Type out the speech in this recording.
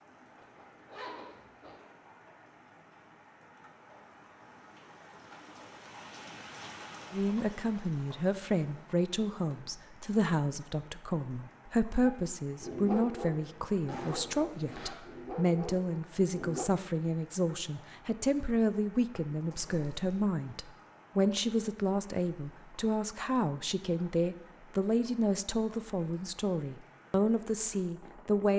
Reem accompanied her friend Rachel Holmes to the house of Dr. Coleman. Her purposes were not very clear or strong yet. Mental and physical suffering and exhaustion had temporarily weakened and obscured her mind. When she was at last able to ask how she came there, the lady nurse told the following story. The moan of the sea, the wail